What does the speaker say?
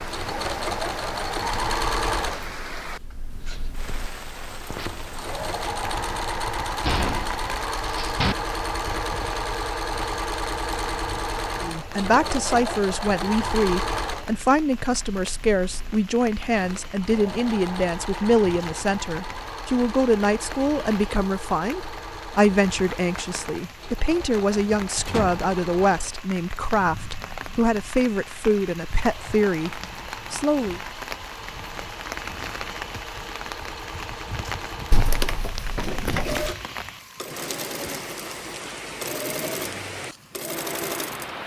And back to Cypher's went we three, and finding customers scarce, we joined hands and did an Indian dance with Millie in the center. You will go to night school and become refined? I ventured anxiously. The painter was a young scrub out of the West named Kraft, who had a favorite food and a pet theory. Slowly.